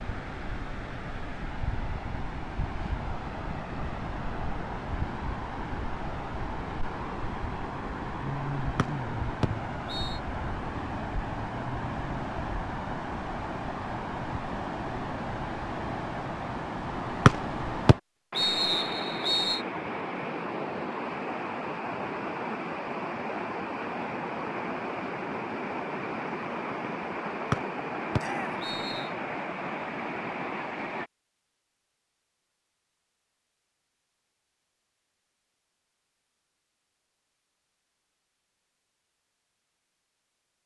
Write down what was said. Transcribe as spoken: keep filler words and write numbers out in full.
(no speech)